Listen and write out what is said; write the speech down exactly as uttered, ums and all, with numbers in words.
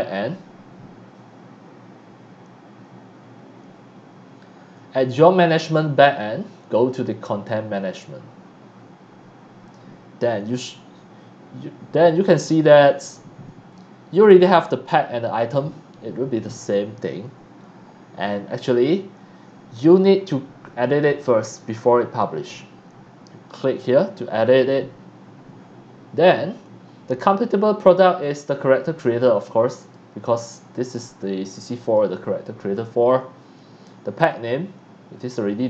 and at your management backend, go to the content management. Then you, sh you then you can see that you already have the pack and the item. It will be the same thing, and actually you need to edit it first before it publish. Click here to edit it. Then the compatible product is the character creator, of course, because this is the C C four, the character creator for. The pack name, it is already